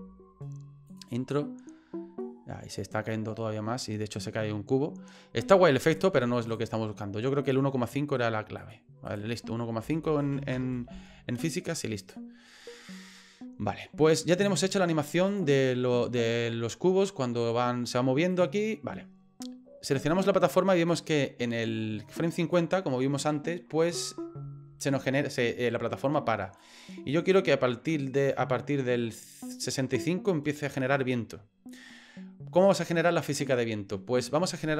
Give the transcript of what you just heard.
Intro. Ahí se está cayendo todavía más y de hecho se cae un cubo. Está guay el efecto, pero no es lo que estamos buscando. Yo creo que el 1,5 era la clave. Vale, listo. 1,5 en físicas y listo. Vale, pues ya tenemos hecha la animación de los cubos cuando se van moviendo aquí. Vale. Seleccionamos la plataforma y vemos que en el frame 50, como vimos antes, pues se nos genera, la plataforma para. Y yo quiero que a partir del 65 empiece a generar viento. ¿Cómo vamos a generar la física de viento? Pues vamos a generar